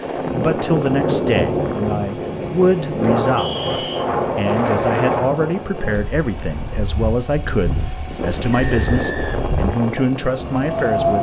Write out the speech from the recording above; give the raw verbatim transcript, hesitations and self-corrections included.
but till the next day, when I would resolve. And as I had already prepared everything as well as I could as to my business and whom to entrust my affairs with,